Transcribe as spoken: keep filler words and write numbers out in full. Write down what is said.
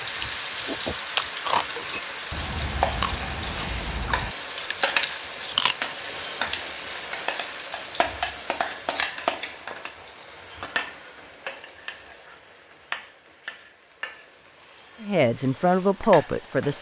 Heads in front of a pulpit for the